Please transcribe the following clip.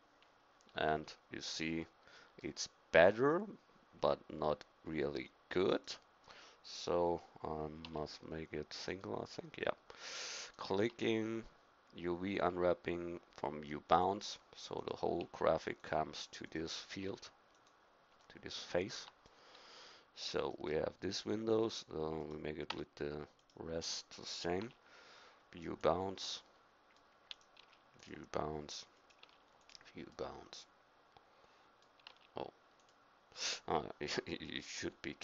and you see it's better but not really good, so I must make it single, I think. Yeah, clicking UV unwrapping from UBounce, so the whole graphic comes to this field, to this face. So we have this windows, we make it with the rest the same. UBounce, UBounce, UBounce. Oh, you should be